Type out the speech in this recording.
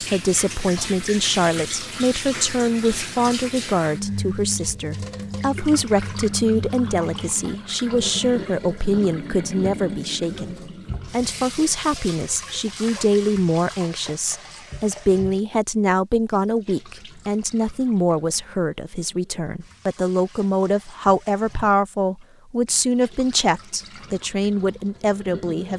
Her disappointment in Charlotte made her turn with fonder regard to her sister, of whose rectitude and delicacy she was sure her opinion could never be shaken, and for whose happiness she grew daily more anxious, as Bingley had now been gone a week, and nothing more was heard of his return. But the locomotive, however powerful, would soon have been checked. The train would inevitably have